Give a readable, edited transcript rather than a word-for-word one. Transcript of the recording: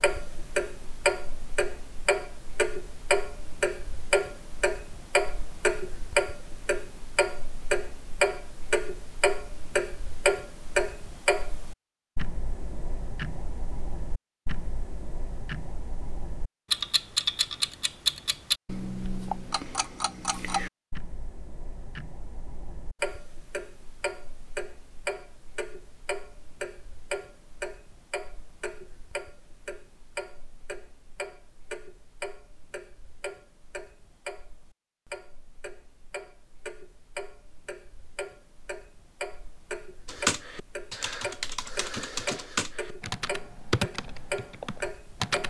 (no speech)